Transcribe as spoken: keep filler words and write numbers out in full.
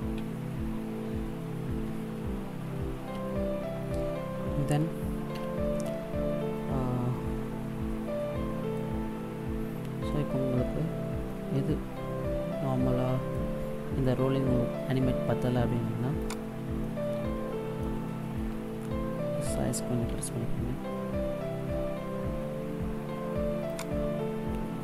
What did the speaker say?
then so இப்போ உங்களுக்கு எது நார்மலாக இந்த ரோலிங் அனிமேட் பத்தலை அப்படின்னா சைஸ் கொஞ்சம் ப்ரெஸ் பண்ணிக்கோங்க.